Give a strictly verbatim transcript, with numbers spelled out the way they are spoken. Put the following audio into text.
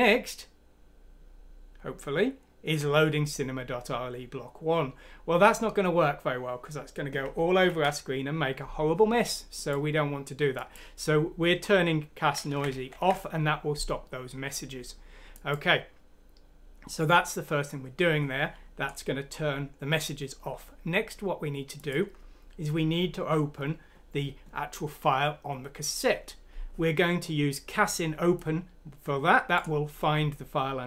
Next, hopefully, is loading cinema.rle block one. Well, that's not going to work very well because that's going to go all over our screen and make a horrible mess. So we don't want to do that. So we're turning cast noisy off, and that will stop those messages. Okay, so that's the first thing we're doing there. That's going to turn the messages off. Next, what we need to do is we need to open the actual file on the cassette. We're going to use casin open for that. That will find the file